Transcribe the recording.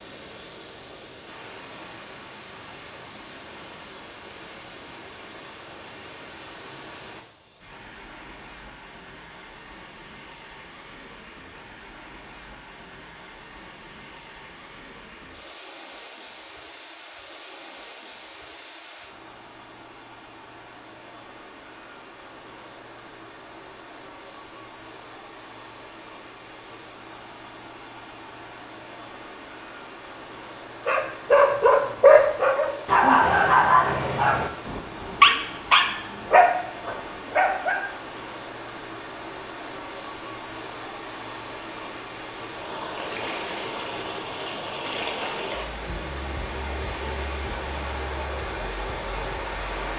(no speech)